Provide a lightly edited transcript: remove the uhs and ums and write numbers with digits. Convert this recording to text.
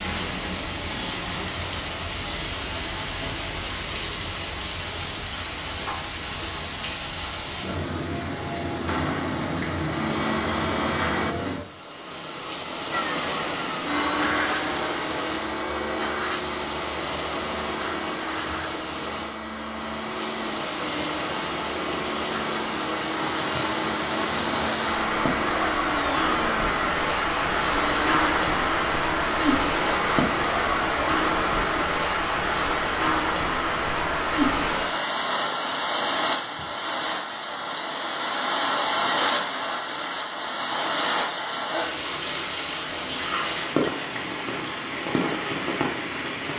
(no speech)